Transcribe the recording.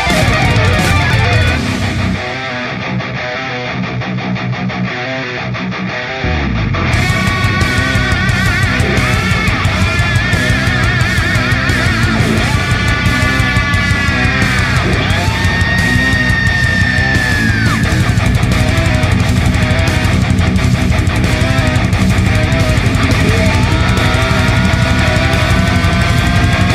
(no speech)